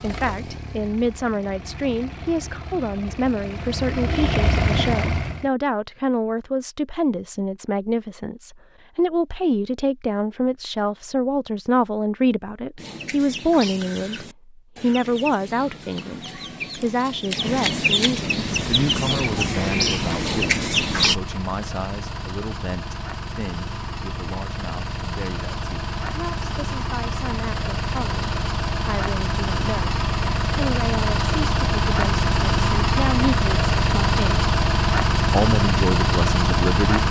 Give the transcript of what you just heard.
In fact, in Midsummer Night's Dream, he has called on his memory for certain features of the show. No doubt Kenilworth was stupendous in its magnificence, and it will pay you to take down from its shelf Sir Walter's novel and read about it. He was born in England. He never was out of England. His ashes rest in England. The newcomer was a man of about 50, approaching my size, a little bent, thin, with a large mouth and very red teeth. Perhaps this is by some act of coloring. I really do not know. Anyway, I have ceased to kick against the pricks and now meekly accept my fate. All men enjoy the blessings of liberty,